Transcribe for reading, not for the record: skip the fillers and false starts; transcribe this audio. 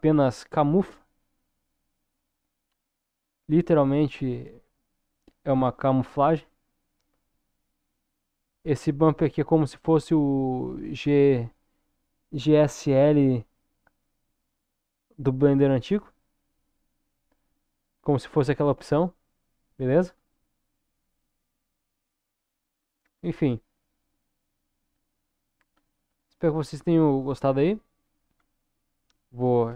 apenas camufla. Literalmente é uma camuflagem. Esse bump aqui é como se fosse o GSL do Blender antigo. Como se fosse aquela opção. Beleza? Enfim. Espero que vocês tenham gostado aí. Vou